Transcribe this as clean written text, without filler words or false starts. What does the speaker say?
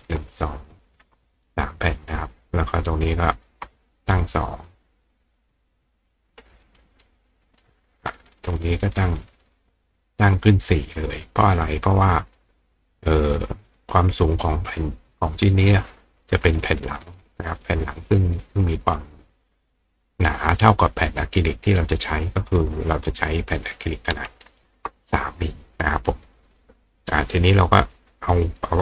1 2 3 แผ่นนะครับแล้วก็ตรงนี้ก็ตั้ง2ตรงนี้ก็ตั้งขึ้น4เลยเพราะอะไรเพราะว่าความสูงของแผ่นของชิ้นนี้จะเป็นแผ่นหลังนะครับแผ่นหลังซึ่งมีความหนาเท่ากับแผ่นอะคริลิกที่เราจะใช้ก็คือเราจะใช้แผ่นอะคริลิกขนาด3 มิลนะครับผมทีนี้เราก็เอา